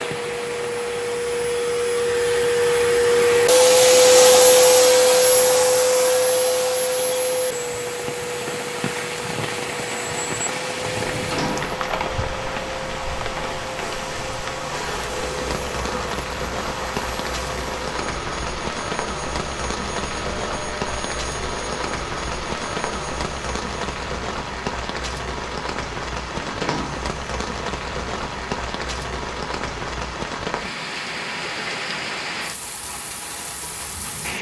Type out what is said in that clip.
(no speech)